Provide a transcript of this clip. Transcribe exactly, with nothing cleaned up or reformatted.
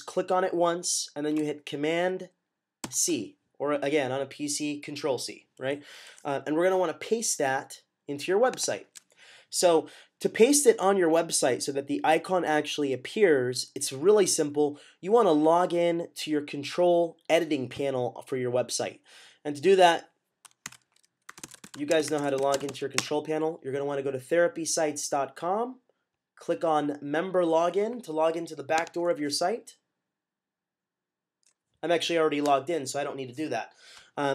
click on it once, and then you hit Command C, or again, on a P C, Control C, right? Uh, and we're going to want to paste that into your website. So to paste it on your website so that the icon actually appears, it's really simple. You want to log in to your control editing panel for your website. And to do that, you guys know how to log into your control panel. You're going to want to go to therapy sites dot com, click on Member Login to log into the back door of your site. I'm actually already logged in, so I don't need to do that.